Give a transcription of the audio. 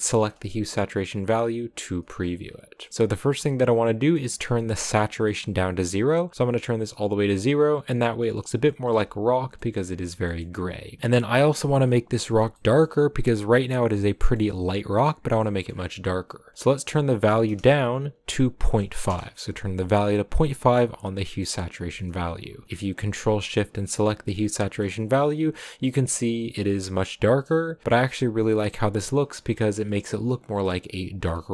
select the hue saturation value to preview it. So the first thing that I want to do is turn the saturation down to 0. So I'm going to turn this all the way to 0, and that way it looks a bit more like rock because it is very gray. And then I also want to make this rock darker because right now it is a pretty light rock, but I want to make it much darker. So let's turn the value down to 0.5. So turn the value to 0.5 on the hue saturation value. If you Control Shift and select the hue saturation value, you can see it is much darker, but I actually really like how this looks because it makes it look more like a dark